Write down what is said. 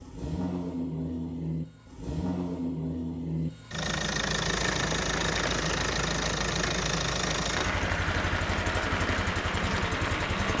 (no speech)